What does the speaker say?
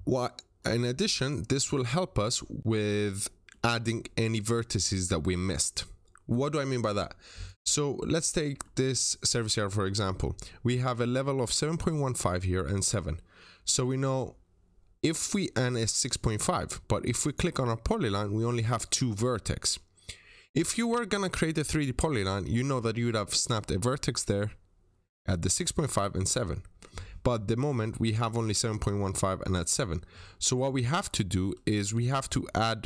In addition, this will help us with adding any vertices that we missed. What do I mean by that? So let's take this service area for example. We have a level of 7.15 here and 7. So we know if we, and it's 6.5, but if we click on our polyline, we only have 2 vertex. If you were gonna create a 3D polyline, you know that you would have snapped a vertex there at the 6.5 and 7. But at the moment we have only 7.15 and at 7. So what we have to do is we have to add